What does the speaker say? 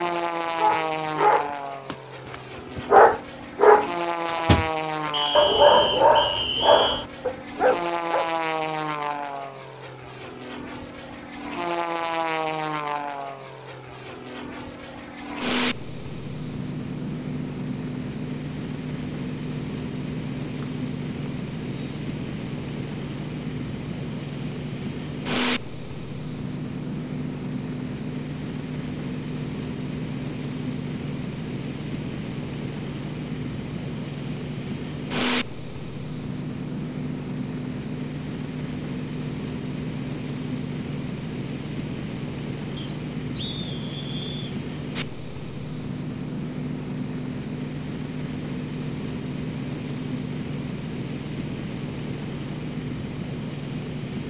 (no speech)